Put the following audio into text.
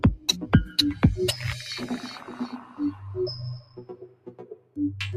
(no speech)